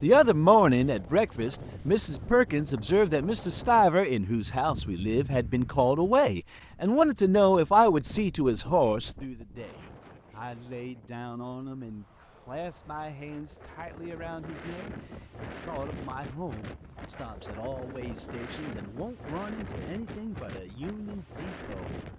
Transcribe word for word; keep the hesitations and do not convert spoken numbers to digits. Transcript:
The other morning at breakfast Missus Perkins observed that Mister Stiver, in whose house we live, had been called away, and wanted to know if I would see to his horse through the day. I laid down on him and clasped my hands tightly around his neck and thought of my home. It stops at all way stations and won't run into anything but a Union Depot.